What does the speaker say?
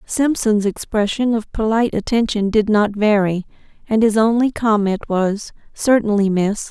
Simpson's expression of polite attention did not vary, and his only comment was, "Certainly, miss."